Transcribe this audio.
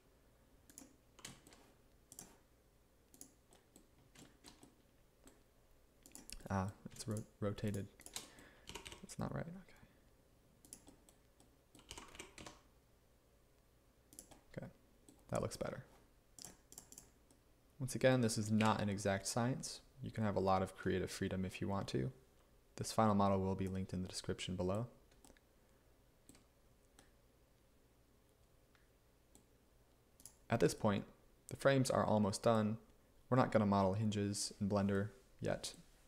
Ah, it's rotated. That's not right. Okay. Okay, that looks better. Once again, this is not an exact science. You can have a lot of creative freedom if you want to. This final model will be linked in the description below. At this point, the frames are almost done. We're not going to model hinges in Blender yet.